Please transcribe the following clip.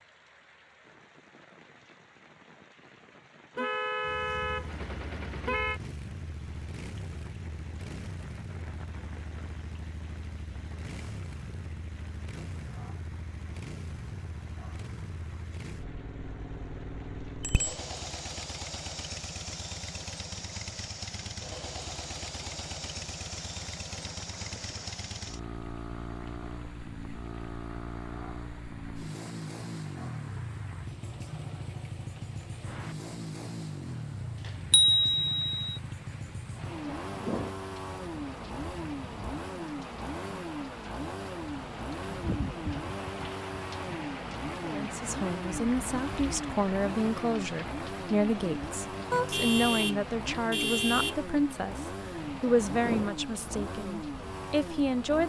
His home was in the southeast corner of the enclosure, near the gates. In knowing that their charge was not the princess, he was very much mistaken. If he enjoyed